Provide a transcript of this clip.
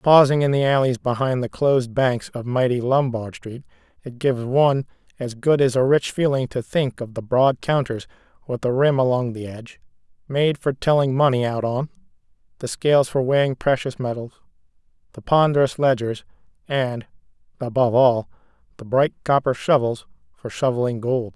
Pausing in the alleys behind the closed banks of mighty Lombard Street, it gives one as good as a rich feeling to think of the broad counters with the rim along the edge, made for telling money out on, the scales for weighing precious metals, the ponderous ledgers, and, above all, the bright copper shovels for shoveling gold.